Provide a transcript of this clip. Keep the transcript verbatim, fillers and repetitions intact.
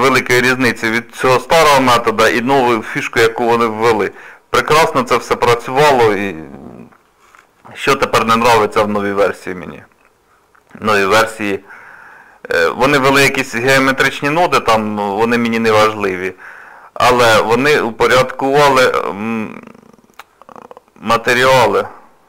великої різниці від цього старого методу і нову фішку, яку вони ввели. Прекрасно це все працювало, і що тепер не подобається в новій версії мені? В новій версії вони ввели якісь геометричні ноди, там вони мені не важливі, але вони упорядкували матеріали.